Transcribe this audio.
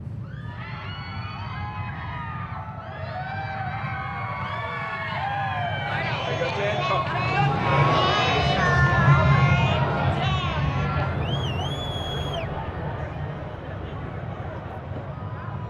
(no speech)